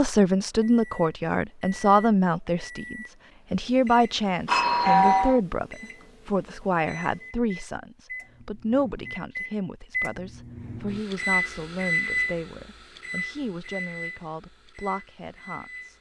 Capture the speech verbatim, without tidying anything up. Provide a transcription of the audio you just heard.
The servants stood in the courtyard and saw them mount their steeds, and here by chance came the third brother, for the squire had three sons, but nobody counted him with his brothers, for he was not so learned as they were, and he was generally called Blockhead Hans.